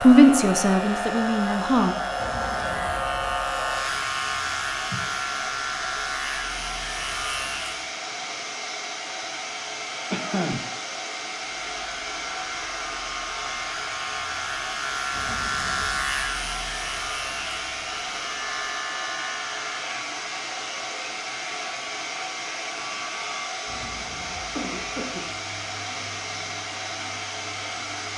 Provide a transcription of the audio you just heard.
Convince your servants that we mean no harm.